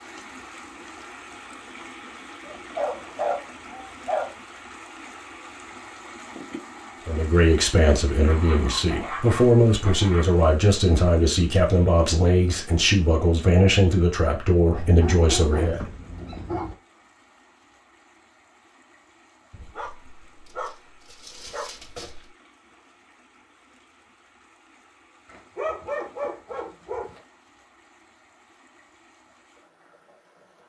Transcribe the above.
And the gray expanse of intervening sea. The foremost pursuers arrive just in time to see Captain Bob's legs and shoe buckles vanishing through the trapdoor in the joist overhead.